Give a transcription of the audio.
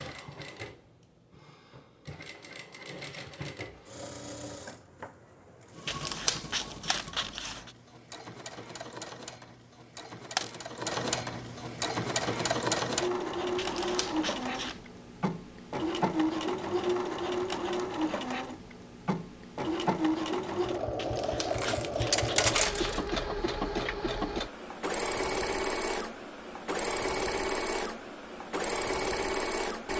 (no speech)